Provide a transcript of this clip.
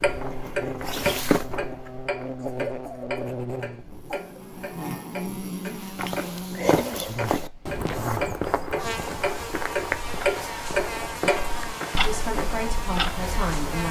We spent a greater part of her time in